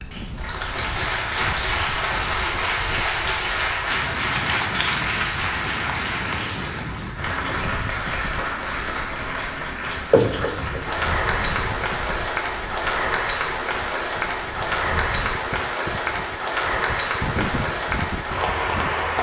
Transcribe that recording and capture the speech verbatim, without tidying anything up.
(no speech)